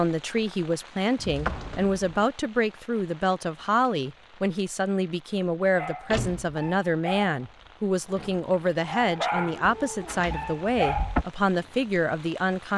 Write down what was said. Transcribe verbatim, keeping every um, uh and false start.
on the tree he was planting and was about to break through the belt of holly when he suddenly became aware of the presence of another man, who was looking over the hedge on the opposite side of the way upon the figure of the unconscious